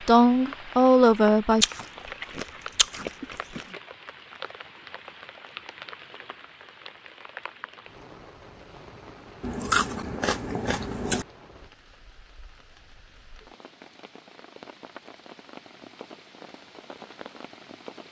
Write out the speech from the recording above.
dung all over by